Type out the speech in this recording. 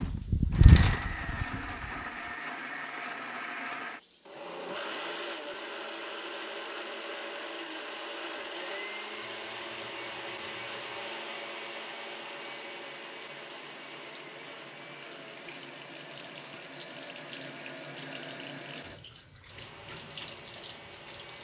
(no speech)